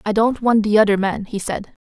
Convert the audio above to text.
I don't want the other man, he said.